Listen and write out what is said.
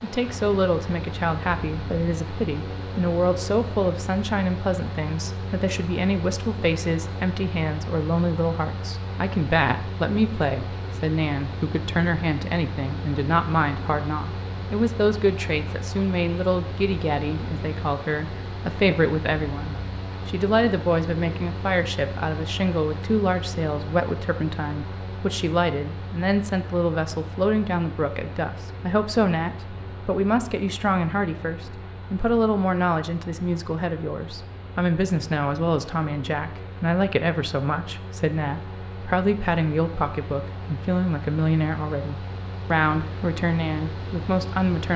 It takes so little to make a child happy that it is a pity, in a world so full of sunshine and pleasant things, that there should be any wistful faces, empty hands, or lonely little hearts. "I can bat. Let me play," said Nan, who could turn her hand to anything, and did not mind hard knocks. It was those good traits that soon made little Giddy Gatty, as they called her, a favorite with everyone. She delighted the boys by making a fire ship out of a shingle with 2 large sails wet with turpentine, which she lighted, and then sent the little vessel floating down the brook at dusk. "I hope so, Nat. But we must get you strong and hearty first, and put a little more knowledge into this musical head of yours." "I'm in business now as well as Tommy and Jack, and I like it ever so much," said Nat, proudly patting the old pocketbook and feeling like a millionaire already. "Round," returned Nan, with most unmaternal